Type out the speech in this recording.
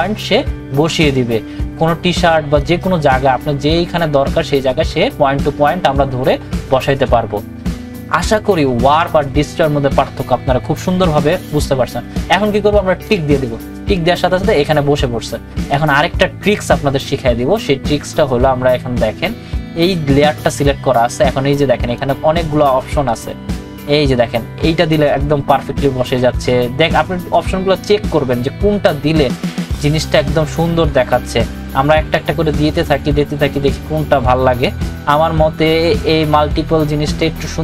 Point সে বসিয়ে দিবে। কোনো টি শার্ট বা যে কোনো জায়গায় আপনার যেইখানে দরকার সেই জায়গায় সে পয়েন্ট টু পয়েন্ট আমরা ধরে বসাইতে পারবো। আশা করি ওয়ার্প আর ডিজিটাল মধ্যে পার্থক্য আপনারা খুব সুন্দরভাবে বুঝতে পারছেন। এখন কি করবো, আমরা টিক দিয়ে দিব। টিক দেওয়ার সাথে সাথে এখানে বসে পড়ছে। এখন আরেকটা ট্রিক্স আপনাদের শিখিয়ে দিব। সেই ট্রিক্সটা হলো, আমরা এখন দেখেন এই লেয়ারটা সিলেক্ট করা আছে। এখন এই যে দেখেন এখানে অনেকগুলো অপশন আছে। এই যে দেখেন এইটা দিলে একদম পারফেক্টলি বসে যাচ্ছে। দেখ আপনি অপশনগুলো চেক করবেন যে কোনটা দিলে জিনিসটা একদম সুন্দর দেখাচ্ছে। আমরা একটা একটা করে দিতে থাকি দেখি কোনটা ভাল লাগে। আমার মতে এই মাল্টিপল জিনিসটা একটু